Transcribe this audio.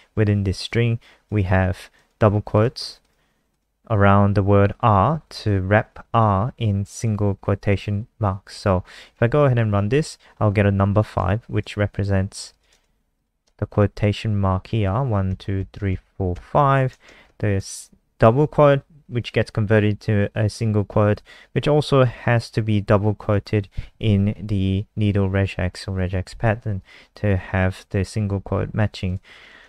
Within this string, we have double quotes around the word R to wrap R in single quotation marks. So if I go ahead and run this, I'll get a number 5, which represents the quotation mark here, 1, 2, 3, 4, 5. There's double quote, which gets converted to a single quote, which also has to be double quoted in the needle regex or regex pattern to have the single quote matching.